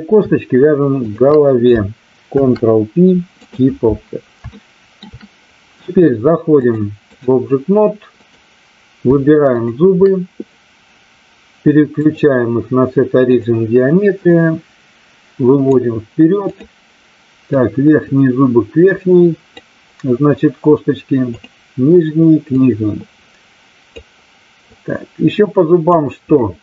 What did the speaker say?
Косточки вяжем в голове. Ctrl-P, Keep Offset. Теперь заходим в Object Mode, выбираем зубы, переключаем их на Set Origin Geometry, выводим вперед. Так, верхние зубы к верхней, значит косточки, нижние к нижней. Так, еще по зубам что?